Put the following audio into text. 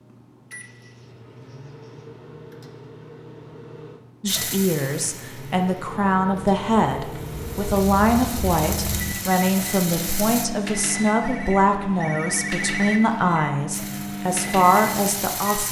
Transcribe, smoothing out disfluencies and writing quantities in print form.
Ears and the crown of the head, with a line of white running from the point of the snub black nose between the eyes as far as the